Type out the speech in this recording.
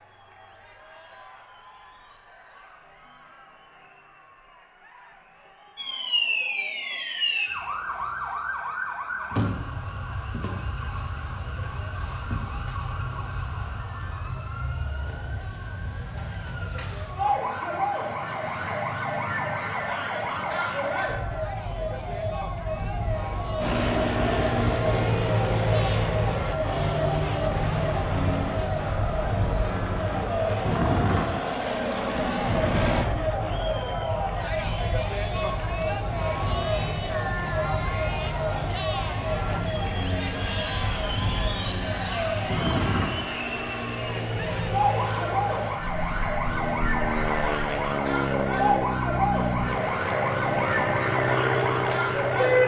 (no speech)